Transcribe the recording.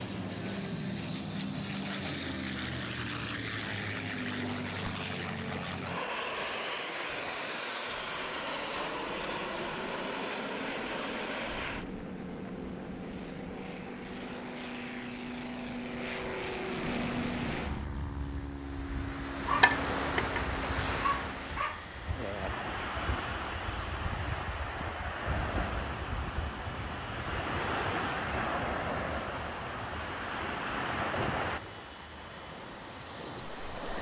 (no speech)